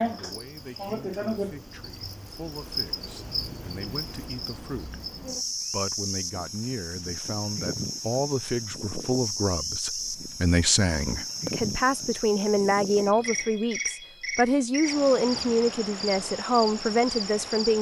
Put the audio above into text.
The way they came to a fig tree full of figs, and they went to eat the fruit. But when they got near, they found that all the figs were full of grubs, and they sang. It had passed between him and Maggie in all the 3 weeks, but his usual incommunicativeness at home prevented this from being